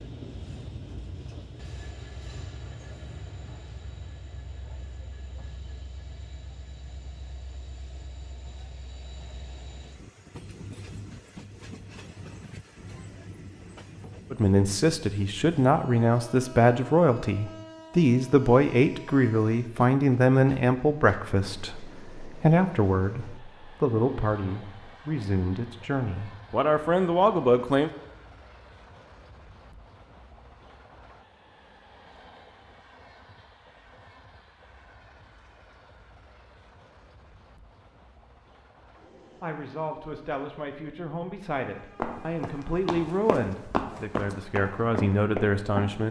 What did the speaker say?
Footman insisted he should not renounce this badge of royalty. These the boy ate greedily, finding them an ample breakfast, and afterward the little party resumed its journey. What our friend the Wogglebug claimed. I resolved to establish my future home beside it. I am completely ruined, declared the Scarecrow as he noted their astonishment.